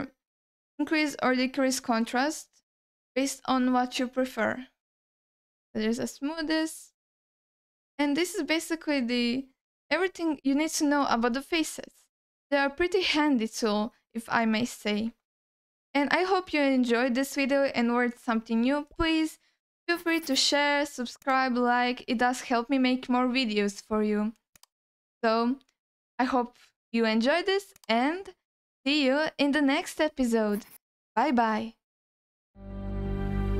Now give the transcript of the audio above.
increase or decrease contrast based on what you prefer. There's a smoothest, and this is basically everything you need to know about the faces. They are pretty handy tool, if I may say. And I hope you enjoyed this video and learned something new. Please feel free to share, subscribe, like. It does help me make more videos for you. So I hope you enjoyed this and see you in the next episode. Bye bye.